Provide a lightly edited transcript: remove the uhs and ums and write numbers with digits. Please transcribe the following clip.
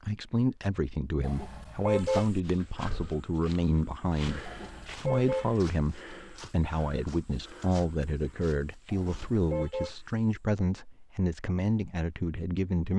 I explained everything to him, how I had found it impossible to remain behind, how I had followed him, and how I had witnessed all that had occurred, feel the thrill which his strange presence and his commanding attitude had given to